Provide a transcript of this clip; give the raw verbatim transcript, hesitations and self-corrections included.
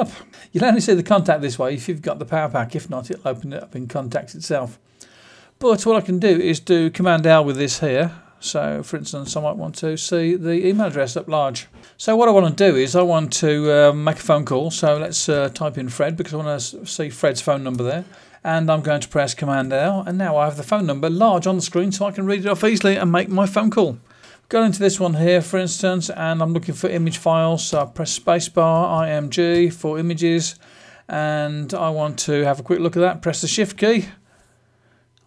You'll only see the contact this way if you've got the power pack. If not, it'll open it up in contacts itself. But what I can do is do Command L with this here. So, for instance, I might want to see the email address up large. So what I want to do is I want to uh, make a phone call. So let's uh, type in Fred, because I want to see Fred's phone number there. And I'm going to press Command L. And now I have the phone number large on the screen, so I can read it off easily and make my phone call. Go into this one here, for instance, and I'm looking for image files. So I press spacebar, I M G for images. And I want to have a quick look at that. Press the Shift key.